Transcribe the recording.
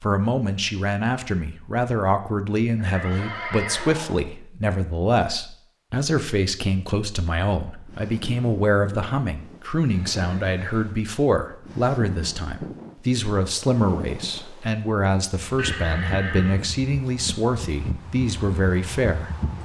For a moment she ran after me, rather awkwardly and heavily, but swiftly, nevertheless. As her face came close to my own, I became aware of the humming, crooning sound I had heard before, louder this time. These were of slimmer race, and whereas the first band had been exceedingly swarthy, these were very fair.